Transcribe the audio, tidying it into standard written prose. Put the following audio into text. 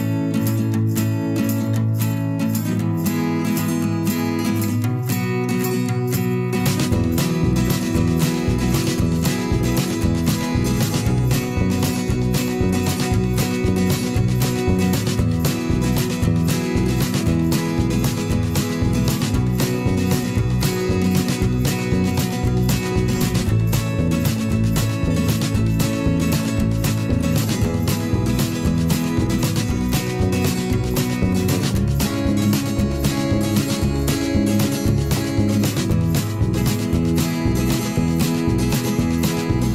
(no speech)